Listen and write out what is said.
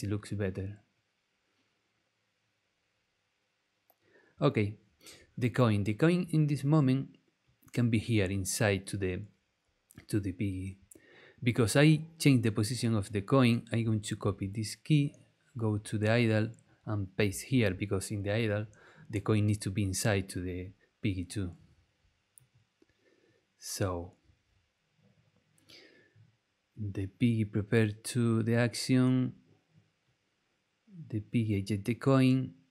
It looks better. Okay, the coin in this moment can be here inside to the piggy. Because I change the position of the coin, I'm going to copy this key, go to the idle and paste here, because in the idle the coin needs to be inside to the piggy too. So the piggy prepared to the action, the piggy eject the coin,